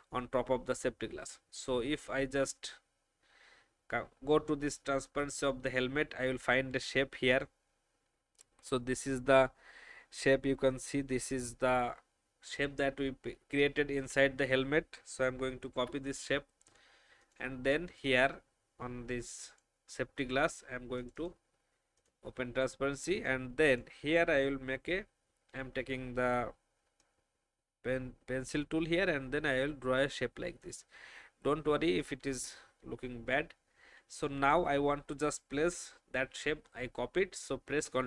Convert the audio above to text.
on top of the safety glass. So if I just go to this transparency of the helmet, I will find the shape here. So this is the shape. You can see this is the shape that we created inside the helmet. So I'm going to copy this shape, and then here on this safety glass I'm going to open transparency, and then here I will make I'm taking the pencil tool here, and then I will draw a shape like this. Don't worry if it is looking bad. So now I want to just place that shape I copied, so press Ctrl